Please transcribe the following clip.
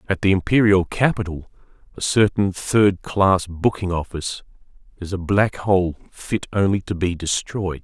At the imperial capital, a certain third-class booking office is a black hole fit only to be destroyed.